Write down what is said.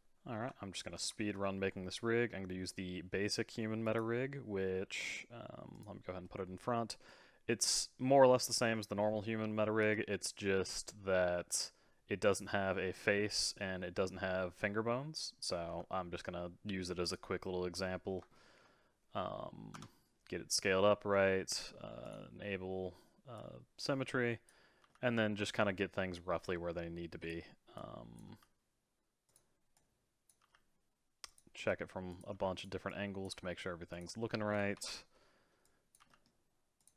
Alright, I'm just going to speed run making this rig. I'm going to use the basic human meta rig, which, let me go ahead and put it in front. It's more or less the same as the normal human meta rig, it's just that it doesn't have a face and it doesn't have finger bones, so I'm just going to use it as a quick little example. Get it scaled up right, enable symmetry, and then just kind of get things roughly where they need to be. Check it from a bunch of different angles to make sure everything's looking right.